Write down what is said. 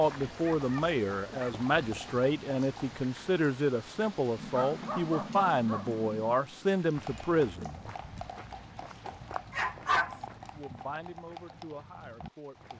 before the mayor as magistrate, and if he considers it a simple assault, he will fine the boy or send him to prison. We'll bind him over to a higher court